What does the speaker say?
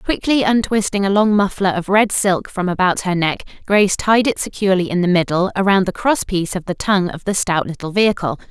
Quickly untwisting a long muffler of red silk from about her neck, Grace tied it securely in the middle around the crosspiece of the tongue of the stout little vehicle,